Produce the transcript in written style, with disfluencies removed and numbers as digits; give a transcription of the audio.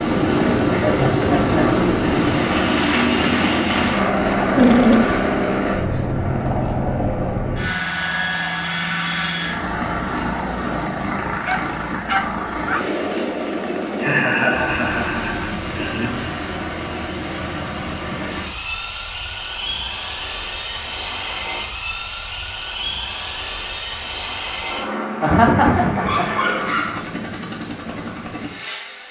(no speech)